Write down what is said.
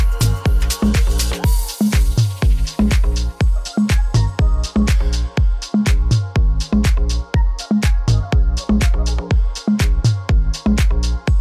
(no speech)